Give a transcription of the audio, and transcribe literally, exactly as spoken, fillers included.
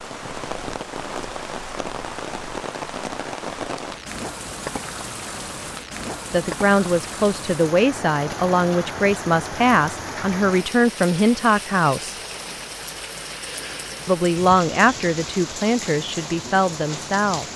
That the ground was close to the wayside along which Grace must pass on her return from Hintock House, probably long after the two planters should be felled themselves.